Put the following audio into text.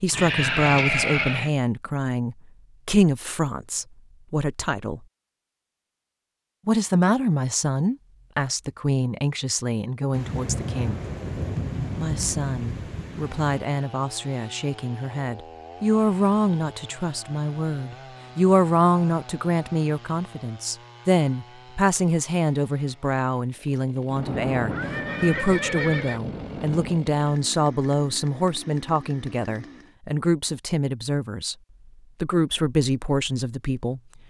He struck his brow with his open hand, crying, "King of France! What a title!" "What is the matter, my son?" asked the queen anxiously and going towards the king. "My son," replied Anne of Austria, shaking her head, "you are wrong not to trust my word. You are wrong not to grant me your confidence." Then, passing his hand over his brow and feeling the want of air, he approached a window, and looking down saw below some horsemen talking together, and groups of timid observers. The groups were busy portions of the people,